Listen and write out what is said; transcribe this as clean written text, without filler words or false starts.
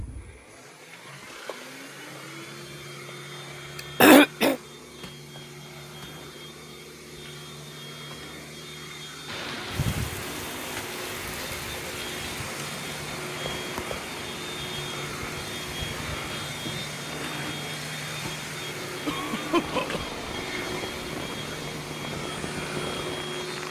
(no speech)